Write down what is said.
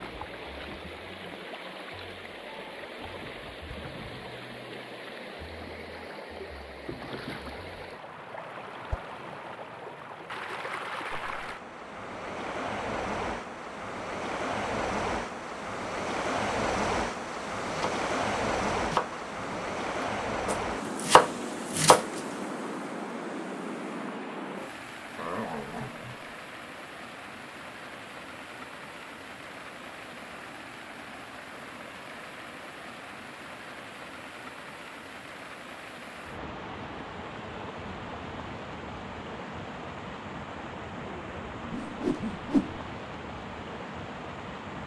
(no speech)